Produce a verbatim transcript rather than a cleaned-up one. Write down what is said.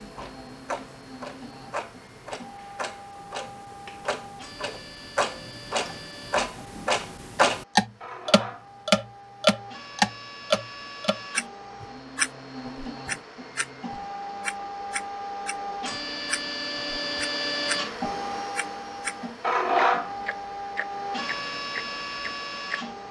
(no speech)